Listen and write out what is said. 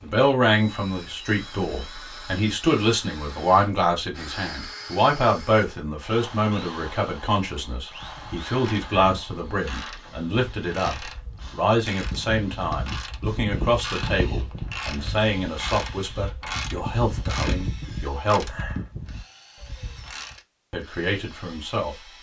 The bell rang from the street door, and he stood listening with the wine glass in his hand. To wipe out both in the first moment of recovered consciousness, he filled his glass to the brim and lifted it up, rising at the same time, looking across the table and saying in a soft whisper, "Your health, darling, your health," he had created for himself